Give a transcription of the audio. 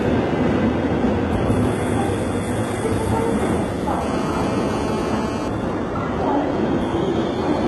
(no speech)